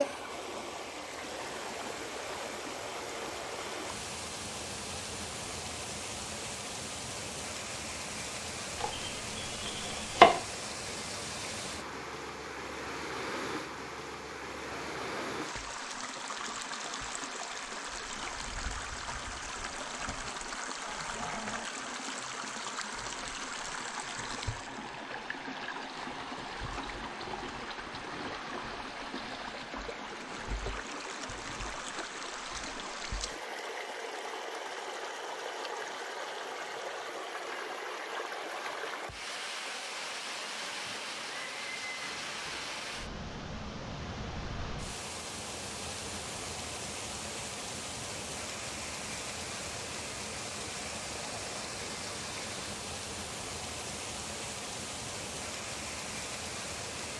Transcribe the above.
(no speech)